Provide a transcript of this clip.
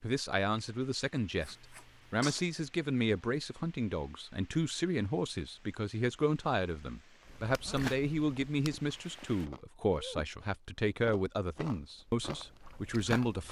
To this I answered with a second jest. Ramesses has given me a brace of hunting dogs and 2 Syrian horses because he has grown tired of them. Perhaps someday he will give me his mistress too. Of course, I shall have to take her with other things. Horses, which resembled a